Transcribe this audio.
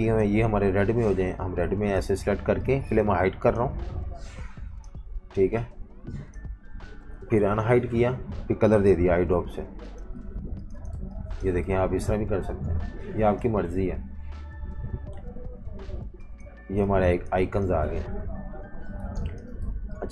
ये हमारे रेड में हो जाए, हम रेड में ऐसे सेलेक्ट करके पहले मैं हाइड कर रहा हूँ, ठीक है, फिर अनहाइड किया, फिर कलर दे दिया आई ड्रॉप से। ये देखिए आप इस तरह भी कर सकते हैं, ये आपकी मर्ज़ी है। ये हमारे एक आइकन्स आ गए।